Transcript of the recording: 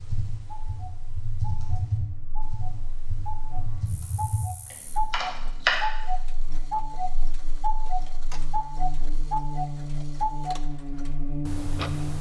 (no speech)